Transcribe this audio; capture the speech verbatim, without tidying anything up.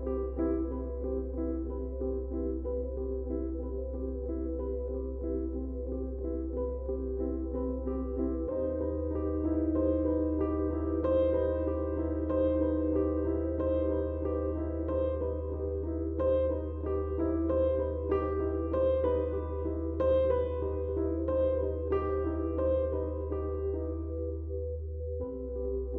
(no speech)